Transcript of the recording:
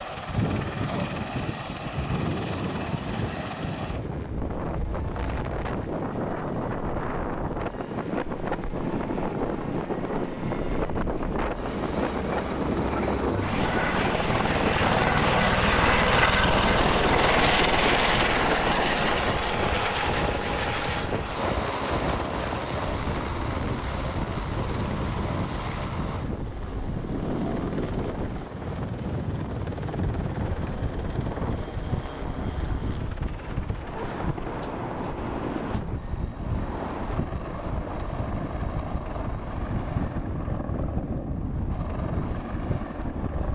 (no speech)